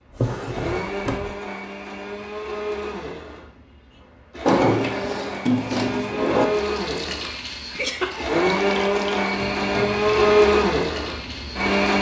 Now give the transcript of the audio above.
(no speech)